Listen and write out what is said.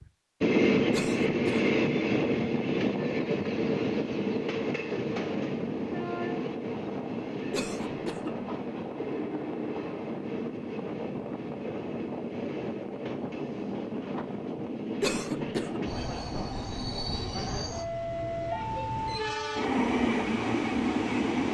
(no speech)